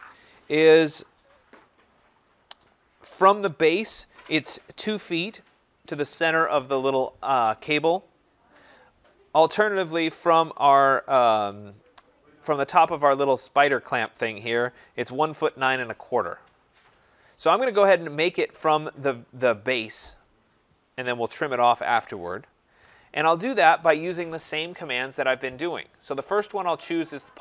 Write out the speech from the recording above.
is from the base, it's 2 feet to the center of the little cable. Alternatively, from our from the top of our little spider clamp thing here, it's 1 foot 9 1/4. So I'm going to go ahead and make it from the base, and then we'll trim it off afterward. And I'll do that by using the same commands that I've been doing. So the first one I'll choose is